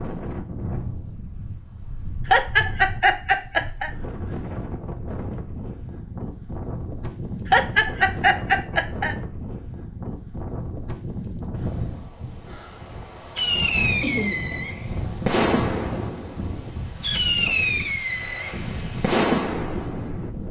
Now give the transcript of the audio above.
(no speech)